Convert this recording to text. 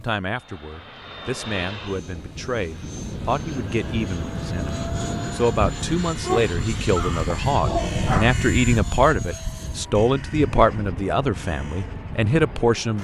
Time afterward, this man, who had been betrayed, thought he would get even with his enemy. So about 2 months later, he killed another hog, and after eating a part of it, stole into the apartment of the other family and hid a portion of